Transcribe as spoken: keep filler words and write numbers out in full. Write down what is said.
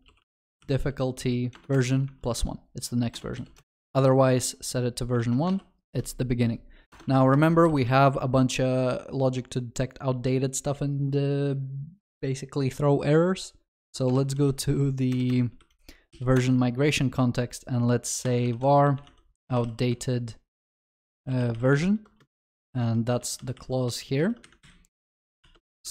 difficulty version plus one. It's the next version. Otherwise, set it to version one. It's the beginning. Now remember, we have a bunch of logic to detect outdated stuff and uh, basically throw errors. So let's go to the version migration context and let's say var outdated uh, version, and that's the clause here.